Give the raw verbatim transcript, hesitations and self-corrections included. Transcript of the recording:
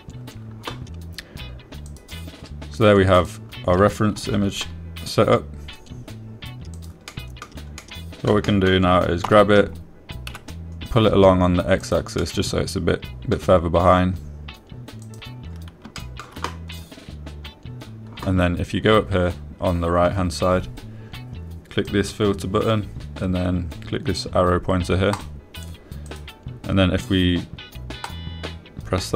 So there we have our reference image set up. So what we can do now is grab it, pull it along on the x-axis just so it's a bit, bit further behind. And then if you go up here on the right hand side, click this filter button and then click this arrow pointer here. And then if we press